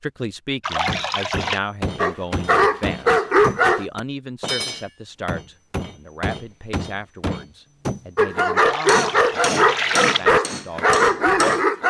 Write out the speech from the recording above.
Strictly speaking, I should now have been going fast. The uneven surface at the start and the rapid pace afterwards had made it impossible to fast the dog.